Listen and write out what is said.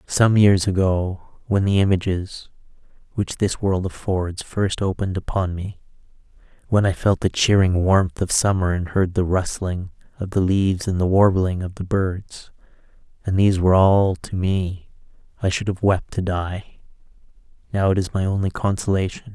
Some years ago, when the images which this world affords first opened upon me, when I felt the cheering warmth of summer and heard the rustling of the leaves and the warbling of the birds, and these were all to me, I should have wept to die. Now it is my only consolation